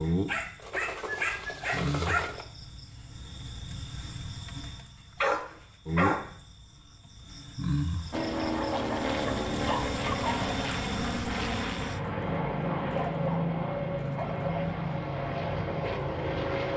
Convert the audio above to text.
(no speech)